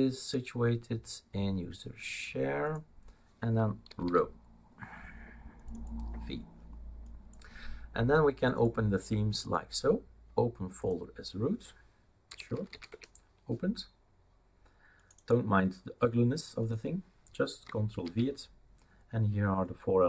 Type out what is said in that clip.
is situated in user share, and then row v. And then we can open the themes like so. Open folder as root. Sure. Opened. Don't mind the ugliness of the thing. Just Ctrl V it. And here are the 4